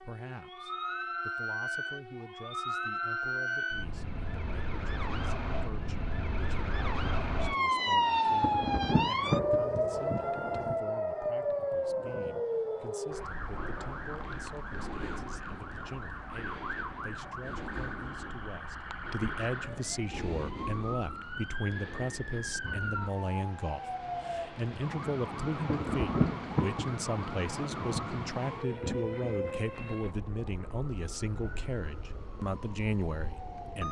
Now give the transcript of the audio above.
Perhaps the philosopher who addresses the Emperor of the East with the language of reason and virtue, which he used to a Spartan king, and how it condescended to form a practicable scheme consistent with the temporal and circumstances of a degenerate age. They stretched from east to west to the edge of the seashore and left between the precipice and the Malayan Gulf an interval of 300 feet, which in some places was contracted to a road capable of admitting only a single carriage. Month of January,